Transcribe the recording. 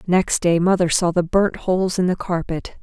Next day, Mother saw the burnt holes in the carpet.